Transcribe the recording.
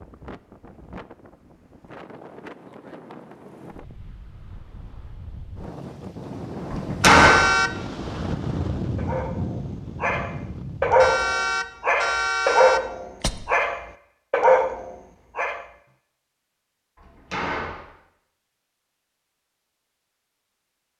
(no speech)